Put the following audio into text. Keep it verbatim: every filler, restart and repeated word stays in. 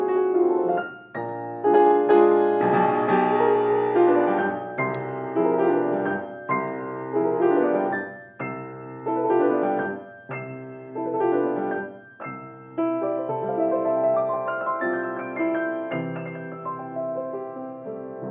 (no speech)